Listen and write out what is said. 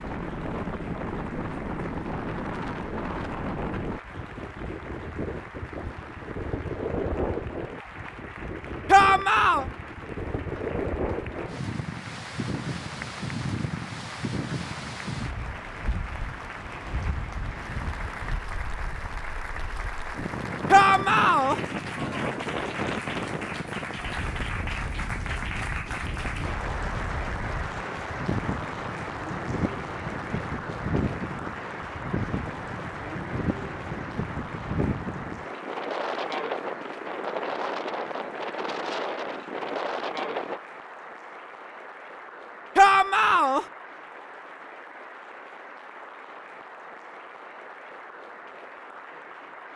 Come on! Come on! Come on!